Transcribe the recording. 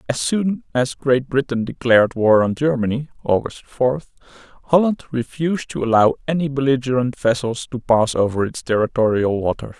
As soon as Great Britain declared war on Germany, August 4th, Holland refused to allow any belligerent vessels to pass over its territorial waters.